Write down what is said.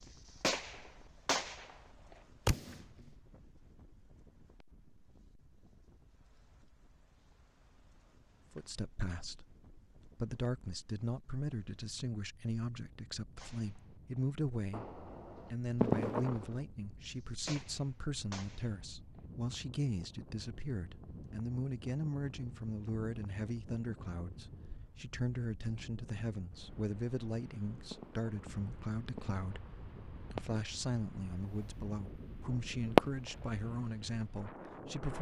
Footstep passed, but the darkness did not permit her to distinguish any object except the flame. It moved away, and then by a gleam of lightning she perceived some person on the terrace. While she gazed, it disappeared, and the moon again emerging from the lurid and heavy thunderclouds, she turned her attention to the heavens, where the vivid lightnings darted from cloud to cloud and flashed silently on the woods below, whom she encouraged by her own example. She performed